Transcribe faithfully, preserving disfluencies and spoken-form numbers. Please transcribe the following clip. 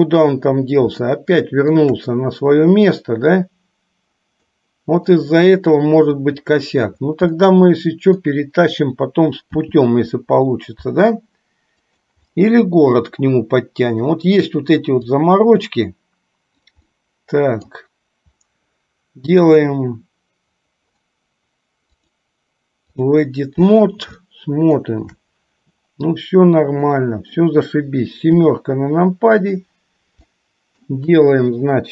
Куда он там делся? Опять вернулся на свое место, да? Вот из-за этого может быть косяк. Ну тогда мы, если что, перетащим потом с путем, если получится, да? Или город к нему подтянем. Вот есть вот эти вот заморочки. Так. Делаем в Edit Mode. Смотрим. Ну все нормально. Все зашибись. Семерка на нампаде. Делаем, значит.